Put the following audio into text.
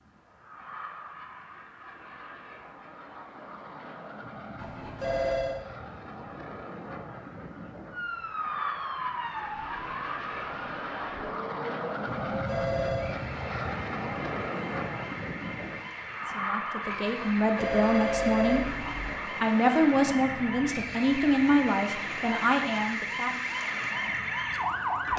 At the gate and read the bill next morning, I never was more convinced of anything in my life than I am that